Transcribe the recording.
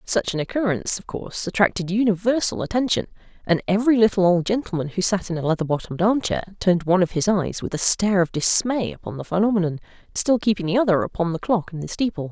Such an occurrence, of course, attracted universal attention, and every little old gentleman who sat in a leather-bottomed armchair turned one of his eyes with a stare of dismay upon the phenomenon, still keeping the other upon the clock in the steeple.